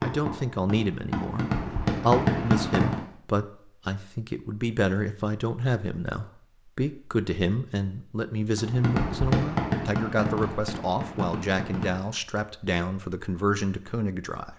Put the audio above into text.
I don't think I'll need him anymore. I'll miss him, but I think it would be better if I don't have him now. Be good to him and let me visit him once in a while. Tiger got the request off while Jack and Dal strapped down for the conversion to Koenig Drive.